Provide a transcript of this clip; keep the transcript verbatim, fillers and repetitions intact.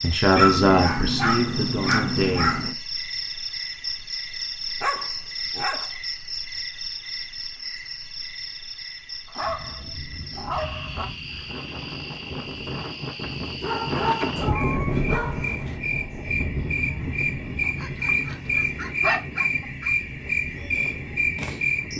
And Shahrazad perceived the dawn of day,